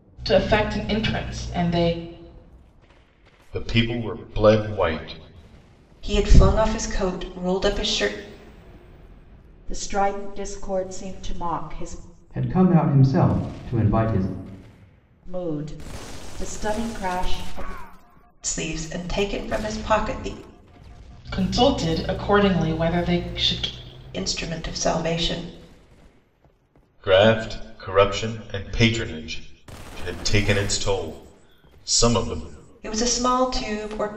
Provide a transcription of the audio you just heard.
to effect an entrance, and The people were bled white. He had flung off his coat, rolled up his shirt. The strident discord seemed to mock his... had come out himself to invite his... mood. The stunning crash of the sleeves, and taken from his pocket the... consulted accordingly whether they should... instrument of salvation. Graft, corruption, and patronage had taken its toll. Some of them... It was a small tube or